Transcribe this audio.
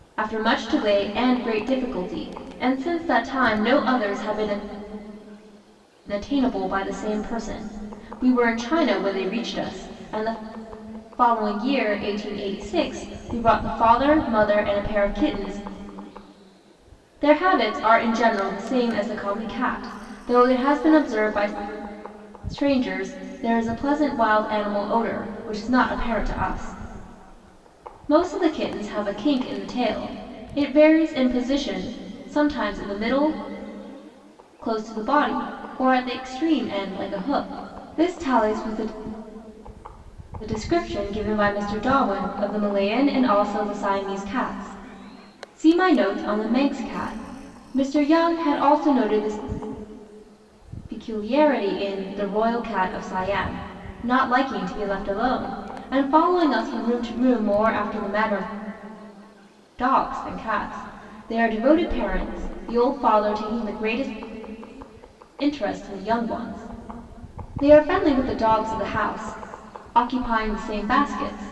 after much delay and great difficulty, and since that time no others have been attainable by the same person. We were in China when they reached us, and the following year, 1886, we brought the father, mother, and a pair of kittens. Their habits are in general the same as the common cat, though it has been observed by strangers there is a pleasant wild animal odor, which is not apparent to us. Most of the kittens have a kink in the tail. It varies in position, sometimes in the middle, close to the body, or at the extreme end like a hook. This tallies with the description given by Mr. Darwin of the Malayan and also the Siamese cats. See my notes on the Manx cat. Mr. Young had also noted this peculiarity in the royal cat of Siam, not liking to be left alone, and following us from room to room more after the manner of dogs than cats. They are devoted parents, the old father taking the greatest interest in the young ones. They are friendly with the dogs of the house, occupying the same baskets,